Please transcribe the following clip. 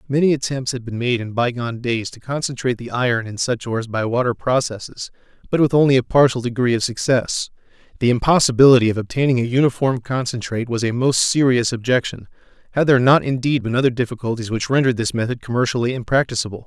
Many attempts had been made in bygone days to concentrate the iron in such ores by water processes, but with only a partial degree of success. The impossibility of obtaining a uniform concentrate was a most serious objection, had there not indeed been other difficulties which rendered this method commercially impracticable.